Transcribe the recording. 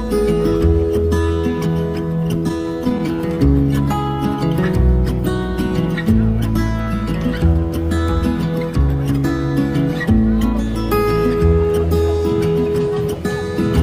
(no speech)